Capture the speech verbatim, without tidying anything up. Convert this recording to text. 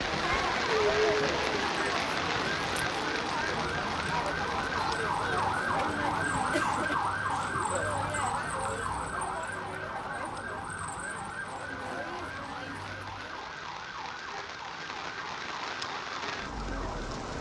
(no speech)